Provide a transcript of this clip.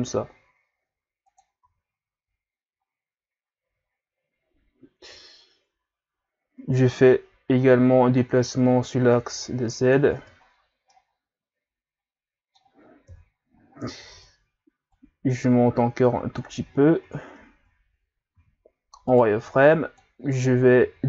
ça. Je fais également un déplacement sur l'axe de Z. Je monte encore un tout petit peu en wireframe. Je vais